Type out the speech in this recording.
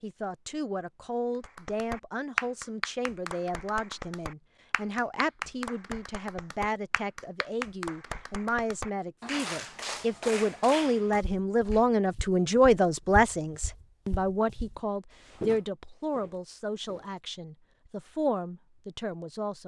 He thought, too, what a cold, damp, unwholesome chamber they had lodged him in, and how apt he would be to have a bad attack of ague and miasmatic fever, if they would only let him live long enough to enjoy those blessings. By what he called their deplorable social action. The term was also